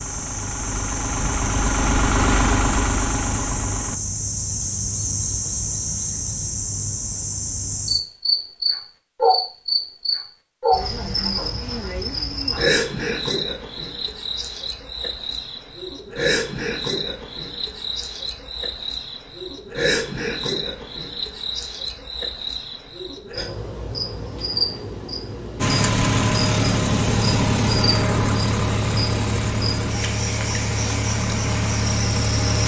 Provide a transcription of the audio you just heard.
(no speech)